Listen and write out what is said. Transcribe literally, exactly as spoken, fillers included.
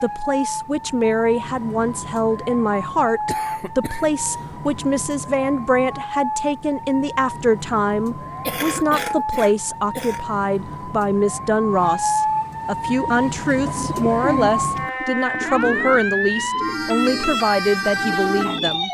the place which Mary had once held in my heart, the place which Missus Van Brandt had taken in the aftertime, was not the place occupied by Miss Dunross. A few untruths, more or less, did not trouble her in the least, only provided that he believed them.